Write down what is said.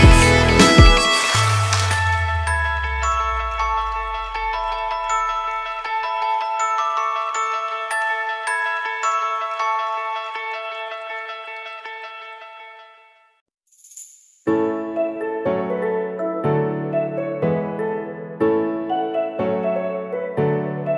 (no speech)